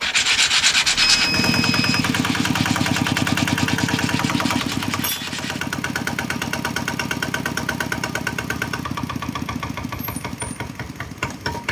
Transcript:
(no speech)